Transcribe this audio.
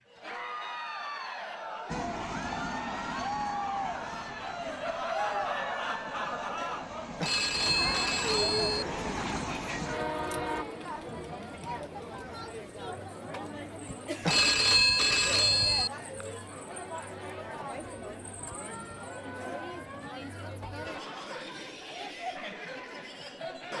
(no speech)